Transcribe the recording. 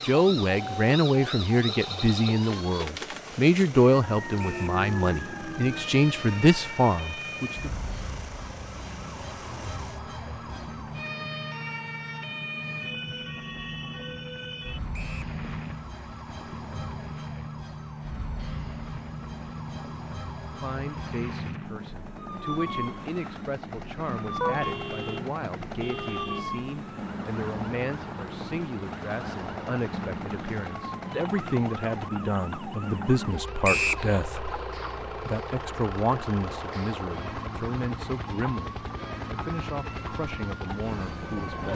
Joe Wegg ran away from here to get busy in the world. Major Doyle helped him with my money in exchange for this farm, which find face in person, to which an inexpressible charm was added by the wild gaiety of the scene and the romance of our singular dress and unexpected appearance. Everything that had to be done of the business part of death, that extra wantonness of misery thrown in so grimly to finish off the crushing of the mourner who was born.